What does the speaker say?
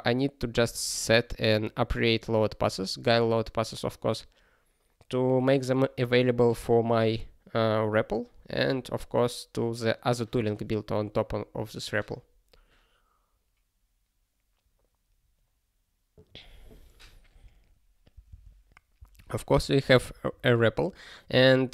I need to just set an appropriate load passes, Guile load passes of course, to make them available for my REPL, and of course to the other tooling built on top of this REPL. Of course we have a REPL, and